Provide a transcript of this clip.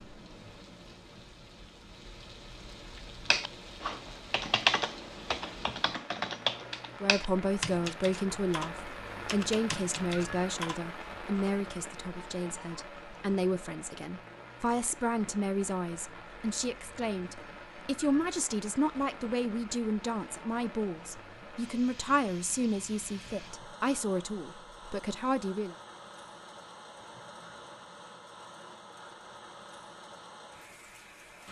Whereupon both girls broke into a laugh, and Jane kissed Mary's bare shoulder, and Mary kissed the top of Jane's head, and they were friends again. Fire sprang to Mary's eyes, and she exclaimed, "If your Majesty does not like the way we do and dance at my balls, you can retire as soon as you see fit." I saw it all, but could hardly realize.